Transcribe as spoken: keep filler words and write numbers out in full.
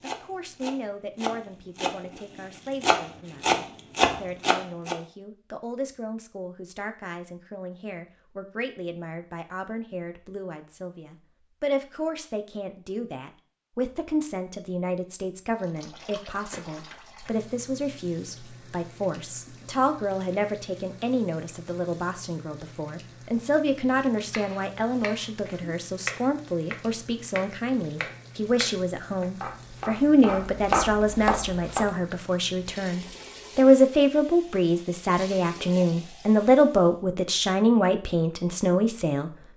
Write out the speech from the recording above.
Of course we know that Northern people want to take our slaves away from us," declared Elinor Mayhew, the oldest girl in school, whose dark eyes and curling hair were greatly admired by auburn-haired, blue-eyed Sylvia. "But of course they can't do that, with the consent of the United States government, if possible." But if this was refused, by force. The tall girl had never taken any notice of the little Boston girl before, and Sylvia could not understand why Elinor should look at her so scornfully or speak so unkindly. He wished she was at home, for who knew but that Estralla's master might sell her before she returned. There was a favorable breeze this Saturday afternoon, and the little boat, with its shining white paint and snowy sail,